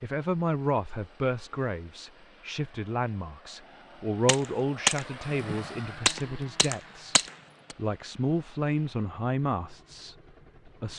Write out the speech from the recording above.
If ever my wrath have burst graves, shifted landmarks, or rolled old shattered tables into precipitous depths, like small flames on high masts, a